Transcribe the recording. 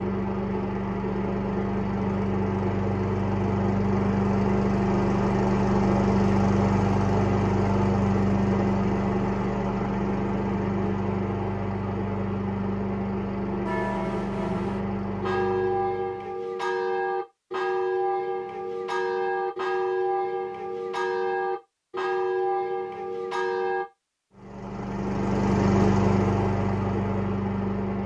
(no speech)